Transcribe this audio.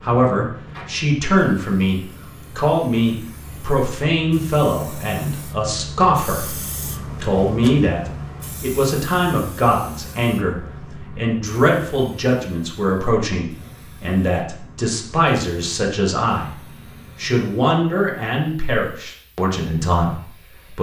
However, she turned from me, called me profane fellow and a scoffer, told me that it was a time of God's anger and dreadful judgments were approaching, and that despisers such as I should wander and perish. Fortunate in time.